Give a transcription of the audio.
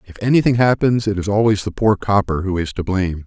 If anything happens, it is always the poor copper who is to blame.